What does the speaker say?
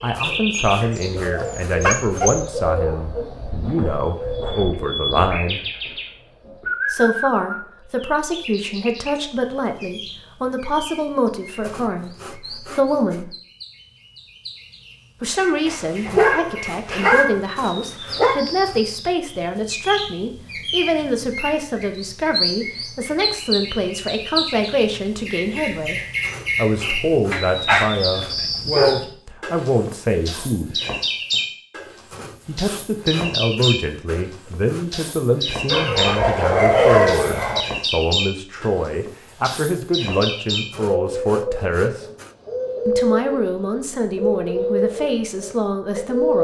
I often saw him in here, and I never once saw him, over the line. So far, the prosecution had touched but lightly on the possible motive for a crime: the woman. For some reason, the architect in building the house had left a space there that struck me, even in the surprise of the discovery, as an excellent place for a conflagration to gain headway. I was told that by I won't say who. He touched the thin elbow gently, then took the limp-seam hand to gather forward, solemn as Troy, after his good lunch in Earl's Fort Terrace. To my room on Sunday morning with a face as long as the moral.